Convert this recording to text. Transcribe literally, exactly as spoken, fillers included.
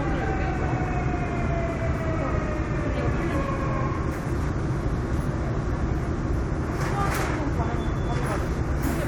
(no speech)